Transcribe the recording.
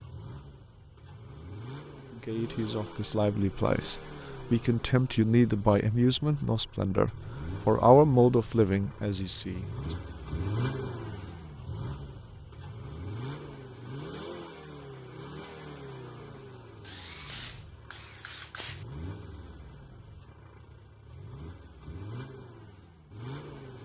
The gaieties of this lively place, we can tempt you neither by amusement nor splendor, for our mode of living, as you see,